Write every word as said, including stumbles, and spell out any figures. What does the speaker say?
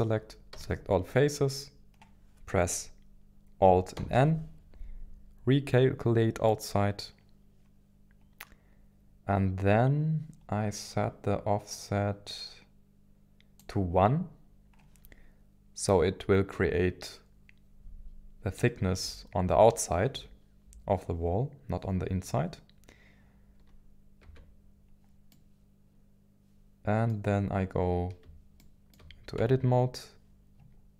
select, select all faces, press Alt and N, recalculate outside, and then I set the offset to one, so it will create the thickness on the outside of the wall, not on the inside. And then I go to edit mode,